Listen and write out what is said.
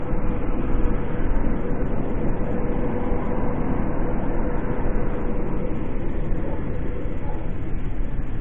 (no speech)